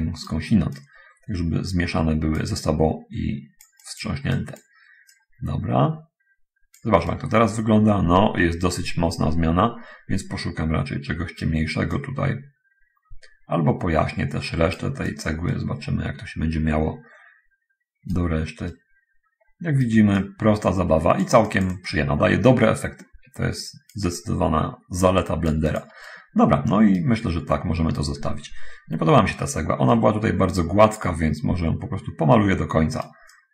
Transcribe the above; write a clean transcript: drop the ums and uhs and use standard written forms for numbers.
skądinąd, tak żeby zmieszane były ze sobą i wstrząśnięte. Dobra. Zobaczmy, jak to teraz wygląda. No, jest dosyć mocna zmiana, więc poszukam raczej czegoś ciemniejszego tutaj. Albo pojaśnię też resztę tej cegły. Zobaczymy, jak to się będzie miało do reszty. Jak widzimy, prosta zabawa i całkiem przyjemna. Daje dobre efekty. To jest zdecydowana zaleta Blendera. Dobra, no i myślę, że tak, możemy to zostawić. Nie podoba mi się ta cegła. Ona była tutaj bardzo gładka, więc może ją po prostu pomaluję do końca.